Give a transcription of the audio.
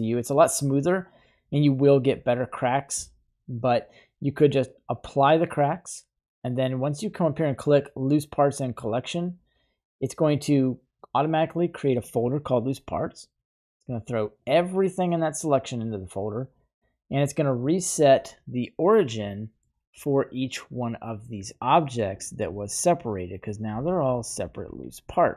It's a lot smoother and you will get better cracks, but you could just apply the cracks. And then once you come up here and click loose parts and collection, it's going to automatically create a folder called loose parts. It's going to throw everything in that selection into the folder, and it's going to reset the origin for each one of these objects that was separated, because now they're all separate loose parts.